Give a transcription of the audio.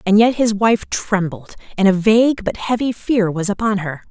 and yet his wife trembled, and a vague but heavy fear was upon her.